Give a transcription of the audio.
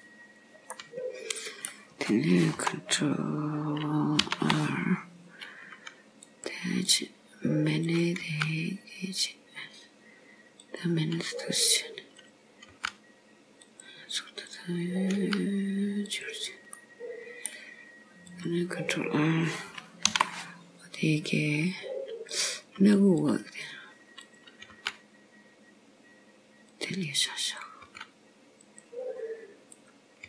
delete Ctrl R 대지 맨에 대지 administration Ctrl R 어디 이게 나고 delete 샤샤